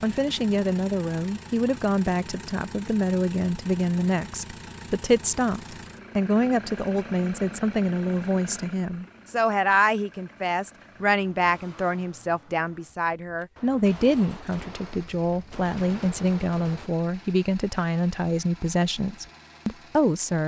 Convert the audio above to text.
On finishing yet another row, he would have gone back to the top of the meadow again to begin the next, but Tit stopped, and going up to the old man said something in a low voice to him. "So had I," he confessed, running back and throwing himself down beside her. "No, they didn't," contradicted Joel, flatly, and sitting down on the floor, he began to tie and untie his new possessions. "Oh, sir!"